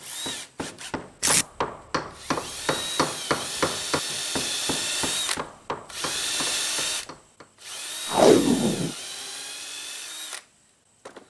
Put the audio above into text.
(no speech)